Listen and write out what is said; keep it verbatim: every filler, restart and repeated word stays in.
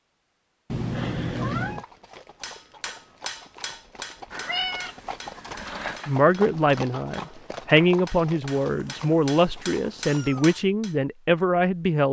Margaret Liebenheim, hanging upon his words, more lustrous and bewitching than ever I had beheld.